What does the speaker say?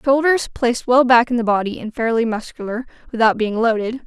Shoulders placed well back in the body and fairly muscular without being loaded,